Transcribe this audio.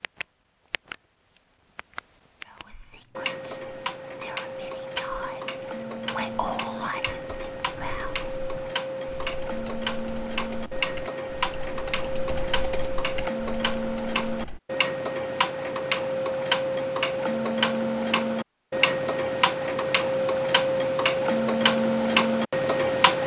know a secret? There are many times where all I can think about